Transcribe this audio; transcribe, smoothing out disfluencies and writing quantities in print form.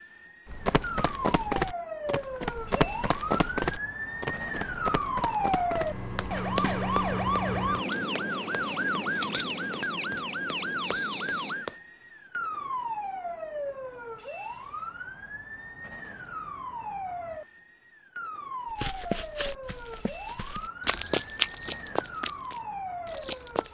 (no speech)